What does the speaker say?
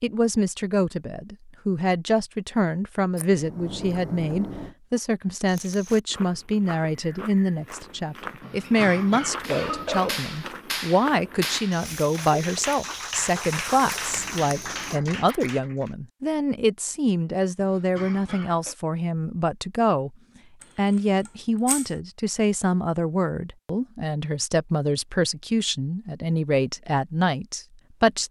It was Mr. Gotobed, who had just returned from a visit which he had made, the circumstances of which must be narrated in the next chapter. If Mary must go to Cheltenham, why could she not go by herself, second class, like any other young woman? Then it seemed as though there were nothing else for him but to go, and yet he wanted to say some other word, and her stepmother's persecution, at any rate at night. But